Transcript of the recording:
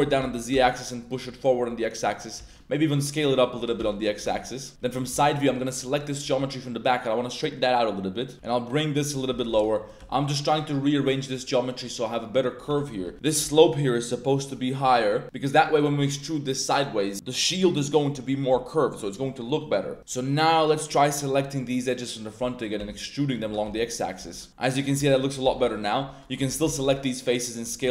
down on the z-axis and push it forward on the x-axis. Maybe even scale it up a little bit on the x-axis. Then from side view, I'm going to select this geometry from the back, and I want to straighten that out a little bit. And I'll bring this a little bit lower. I'm just trying to rearrange this geometry so I have a better curve here. This slope here is supposed to be higher, because that way when we extrude this sideways, the shield is going to be more curved, so it's going to look better. So now let's try selecting these edges from the front again and extruding them along the x-axis. As you can see, that looks a lot better now. You can still select these faces and scale